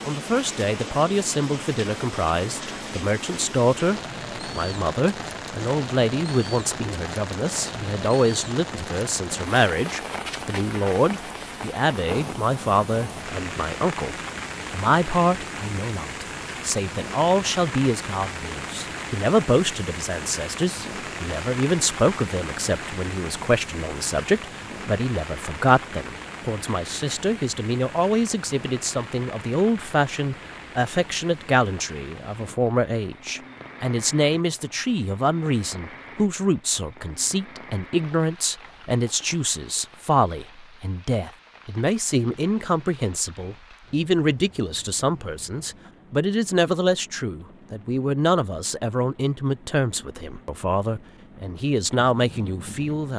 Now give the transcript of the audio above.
On the first day, the party assembled for dinner comprised the merchant's daughter, my mother, an old lady who had once been her governess, and had always lived with her since her marriage, the new lord, the abbé, my father, and my uncle. For my part, I know not, save that all shall be as God wills. He never boasted of his ancestors, he never even spoke of them except when he was questioned on the subject, but he never forgot them. Towards my sister, his demeanor always exhibited something of the old-fashioned, affectionate gallantry of a former age. And its name is the tree of unreason, whose roots are conceit and ignorance, and its juices folly and death. It may seem incomprehensible, even ridiculous to some persons, but it is nevertheless true that we were none of us ever on intimate terms with him, or father, and he is now making you feel that